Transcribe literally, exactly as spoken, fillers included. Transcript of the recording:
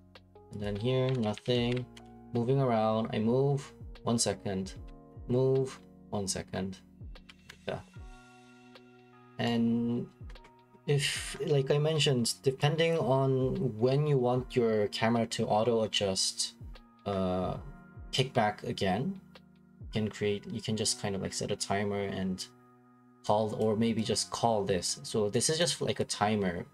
And then here, nothing. Moving around, I move, one second. Move, one second. Yeah. And if, like I mentioned, depending on when you want your camera to auto adjust uh, kickback again, you can create, you can just kind of like set a timer and call, or maybe just call this. So this is just like a timer